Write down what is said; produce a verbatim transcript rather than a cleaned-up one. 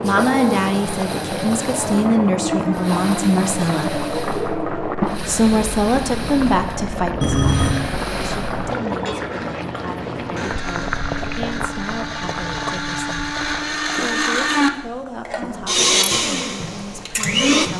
Mama and Daddy said the kittens could stay in the nursery and belong to Marcella. So Marcella took them back to fight with them. She looked at Nancy and had a fairy tale and smiled happily to herself. So George curled up on top of Dog's knee and was playing with